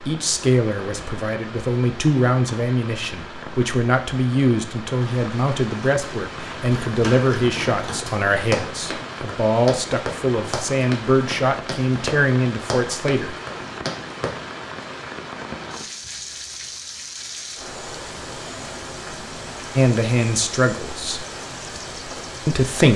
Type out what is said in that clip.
Each scaler was provided with only 2 rounds of ammunition, which were not to be used until he had mounted the breastwork and could deliver his shots on our heads. A ball stuck full of sand birdshot came tearing into Fort Slater. Hand-to-hand struggles. To think